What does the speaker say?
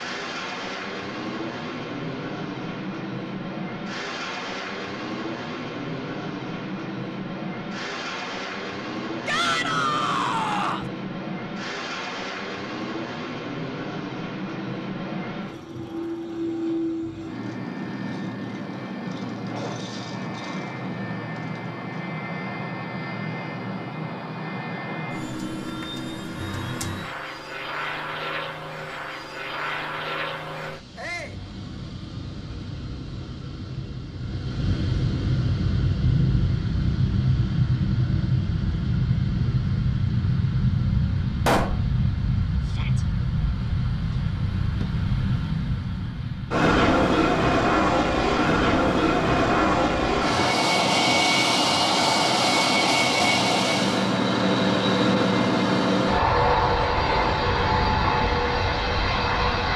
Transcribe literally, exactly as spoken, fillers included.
(no speech)